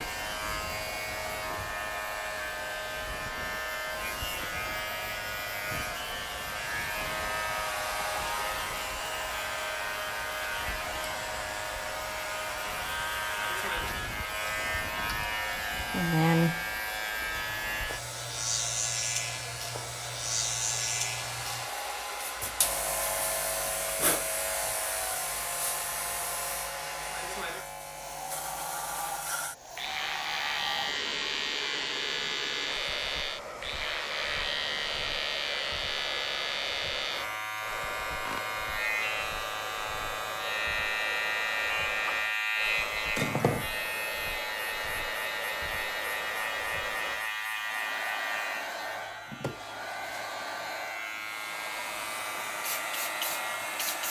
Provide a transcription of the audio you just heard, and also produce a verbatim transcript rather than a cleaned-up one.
And then